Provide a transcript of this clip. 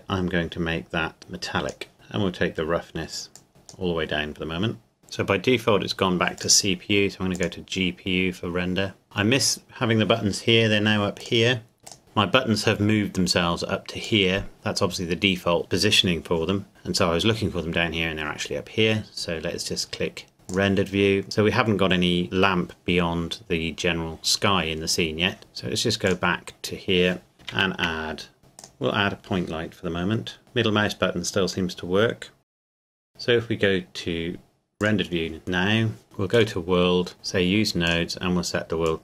I'm going to make that metallic, and we'll take the roughness all the way down for the moment. So by default it's gone back to CPU, so I'm going to go to GPU for render. I miss having the buttons here, they're now up here. My buttons have moved themselves up to here. That's obviously the default positioning for them, and so I was looking for them down here and they're actually up here. So let's just click rendered view. So we haven't got any lamp beyond the general sky in the scene yet. So let's just go back to here and we'll add a point light for the moment. Middle mouse button still seems to work. So if we go to rendered view now, we'll go to world, say use nodes, and we'll set the world